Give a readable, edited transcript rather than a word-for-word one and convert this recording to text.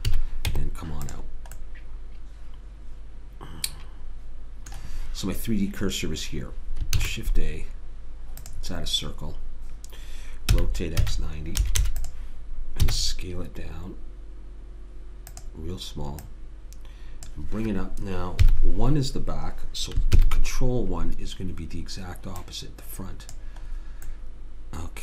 and come on out. So my 3D cursor is here. Shift A, it's out of circle. Rotate X90 and scale it down real small. Bring it up. Now 1 is the back, so Control 1 is going to be the exact opposite, the front. Okay.